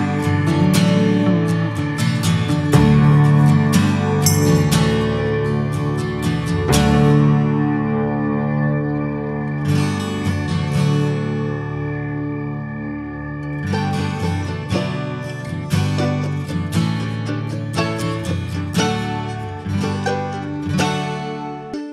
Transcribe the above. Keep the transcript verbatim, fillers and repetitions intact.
(no speech)